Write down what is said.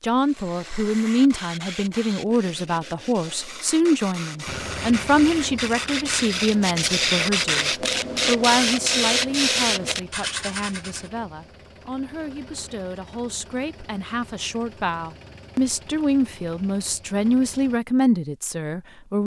John Thorpe, who in the meantime had been giving orders about the horse, soon joined them, and from him she directly received the amends which were her due. For while he slightly and carelessly touched the hand of Isabella, on her he bestowed a whole scrape and half a short bow. "Mr. Wingfield most strenuously recommended it, sir, or